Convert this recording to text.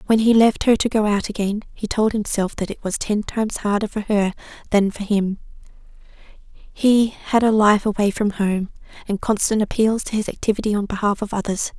When he left her to go out again, he told himself that it was 10 times harder for her than for him. He had a life away from home, and constant appeals to his activity on behalf of others